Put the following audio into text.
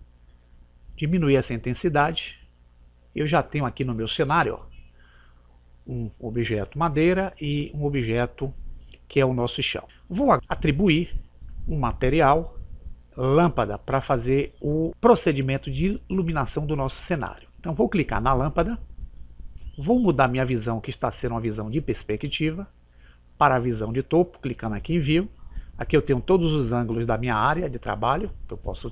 Diminuir essa intensidade. Eu já tenho aqui no meu cenário ó, um objeto madeira e um objeto que é o nosso chão. Vou atribuir um material, lâmpada, para fazer o procedimento de iluminação do nosso cenário. Então vou clicar na lâmpada, vou mudar minha visão, que está sendo uma visão de perspectiva, para a visão de topo, clicando aqui em View. Aqui eu tenho todos os ângulos da minha área de trabalho que eu posso